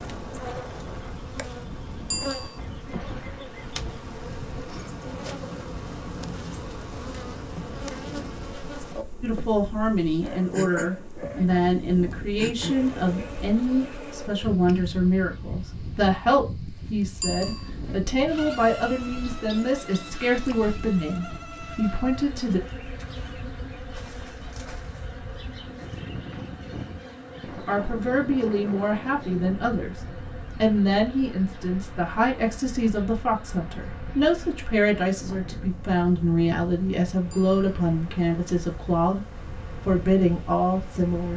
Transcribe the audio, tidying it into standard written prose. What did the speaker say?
Beautiful harmony and order than in the creation of any special wonders or miracles. The help, he said, attainable by other means than this is scarcely worth the name. He pointed to the are proverbially more happy than others, and then he instanced the high ecstasies of the fox hunter. No such paradises are to be found in reality as have glowed upon canvases of Claude, forbidding all similar